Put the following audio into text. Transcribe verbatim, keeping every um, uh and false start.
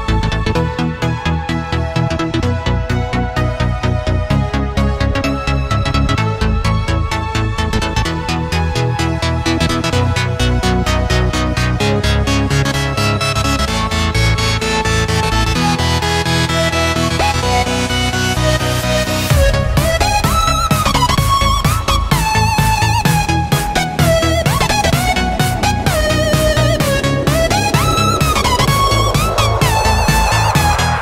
(no speech)